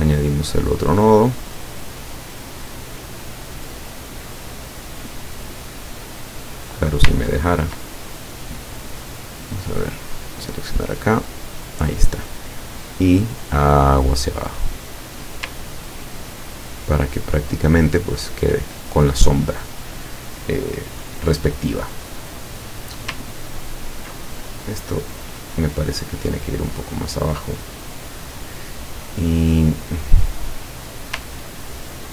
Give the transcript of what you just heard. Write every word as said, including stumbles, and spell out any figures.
Añadimos el otro nodo. Claro, si me dejara. Vamos a ver, seleccionar acá. Ahí está. Y hago hacia abajo. Para que prácticamente pues quede con la sombra eh, respectiva. Esto me parece que tiene que ir un poco más abajo. Y